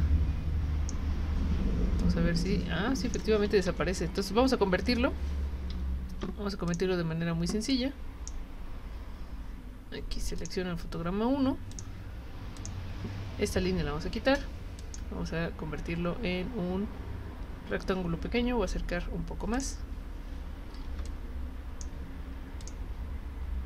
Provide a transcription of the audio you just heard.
Vamos a ver si... Ah, sí, efectivamente desaparece. Entonces vamos a convertirlo. Vamos a convertirlo de manera muy sencilla. Aquí selecciono el fotograma 1. Esta línea la vamos a quitar. Vamos a convertirlo en un rectángulo pequeño. Voy a acercar un poco más.